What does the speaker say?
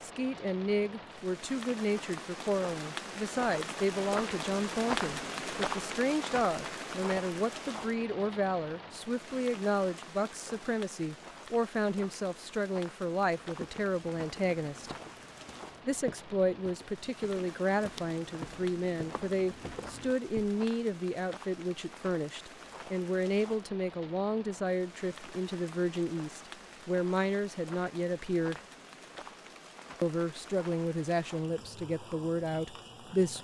Skeet and Nig were too good-natured for quarreling. Besides, they belonged to John Thornton. But the strange dog, no matter what the breed or valor, swiftly acknowledged Buck's supremacy or found himself struggling for life with a terrible antagonist. This exploit was particularly gratifying to the three men, for they stood in need of the outfit which it furnished, and were enabled to make a long-desired trip into the Virgin East, where miners had not yet appeared. Struggling with his ashen lips to get the word out, "This